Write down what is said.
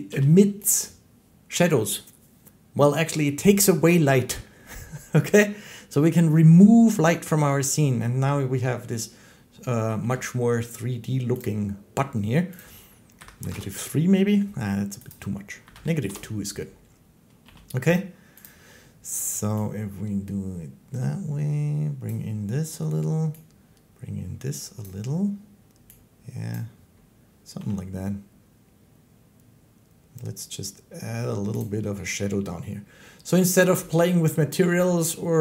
emits shadows. Well, actually it takes away light. Okay, so we can remove light from our scene, and now we have this much more 3D looking button here. -3 maybe? That's a bit too much. -2 is good. Okay, so if we do it that way, bring in this a little, bring in this a little, yeah, something like that. Let's just add a little bit of a shadow down here. So instead of playing with materials or